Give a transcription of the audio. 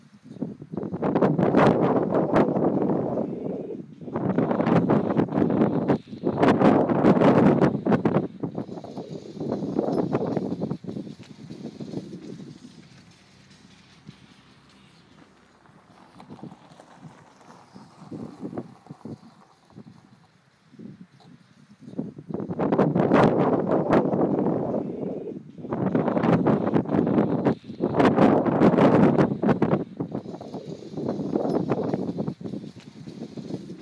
(no speech)